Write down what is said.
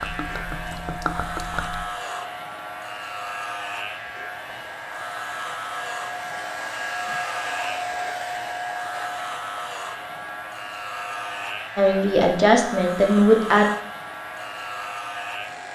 Having the adjustment, then we would add